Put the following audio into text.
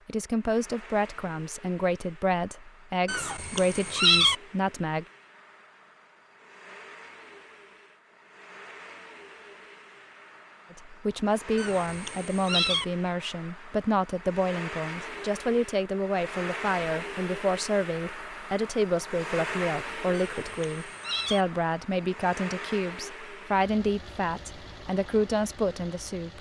It is composed of breadcrumbs and grated bread, eggs, grated cheese, nutmeg. Which must be warm at the moment of the immersion, but not at the boiling point. Just when you take them away from the fire and before serving, add a tablespoonful of milk or liquid cream. Stale bread may be cut into cubes, fried in deep fat, and the croutons put in the soup.